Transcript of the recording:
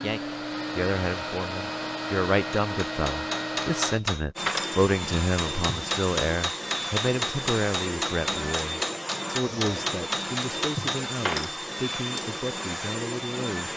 Yank the other head for him. You're right dumb, good fellow. This sentiment, floating to him upon the still air, had made him temporarily regret war. So it was that in the space of an hour, they came abruptly down a little lane